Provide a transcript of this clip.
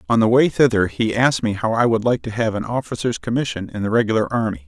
On the way thither he asked me how I would like to have an officer's commission in the regular army.